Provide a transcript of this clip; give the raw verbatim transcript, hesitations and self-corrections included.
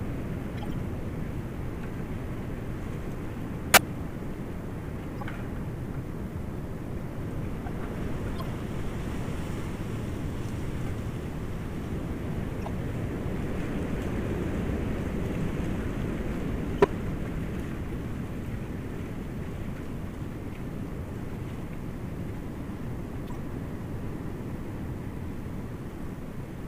(no speech)